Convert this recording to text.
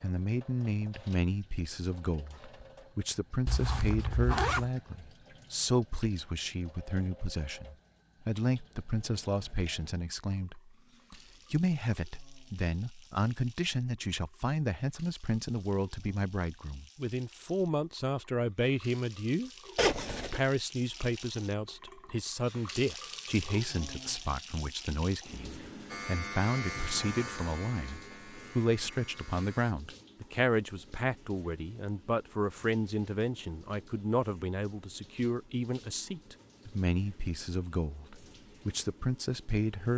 And the maiden named many pieces of gold, which the Princess paid her gladly, so pleased was she with her new possession. At length the Princess lost patience, and exclaimed, "You may have it, then, on condition that you shall find the handsomest prince in the world to be my bridegroom." Within 4 months after I bade him adieu, Paris newspapers announced his sudden death. She hastened to the spot from which the noise came, and found it proceeded from a lion who lay stretched upon the ground. The carriage was packed already, and but for a friend's intervention I could not have been able to secure even a seat. Many pieces of gold, which the Princess paid her